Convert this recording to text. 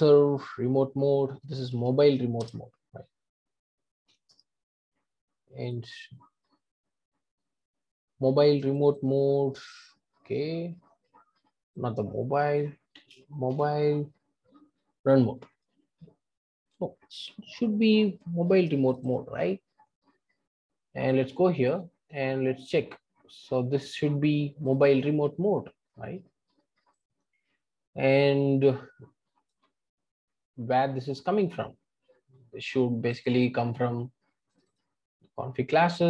serve remote mode. This is mobile remote mode, right? And mobile remote mode, okay, not the mobile run mode. Oh, should be mobile remote mode, right? And let's go here and let's check. So this should be mobile remote mode, right? And where this is coming from, it should basically come from config classes.